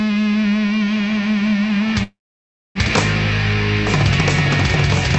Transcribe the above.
(no speech)